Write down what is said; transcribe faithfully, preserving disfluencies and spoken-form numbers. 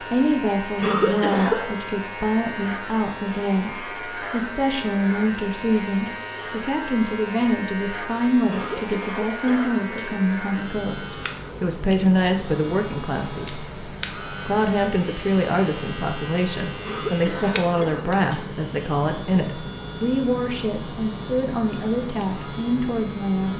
Any vessel with water which gets violently out of hand, especially in the winter season, the captain took advantage of this fine weather to get the vessel into anchor coming upon the coast. It was patronized by the working classes. Cloudhampton's a purely artisan population, and they stuck a lot of their brass, as they call it, in it. We wore ship and stood on the other tack in towards Miami.